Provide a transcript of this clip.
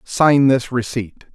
Sign this receipt.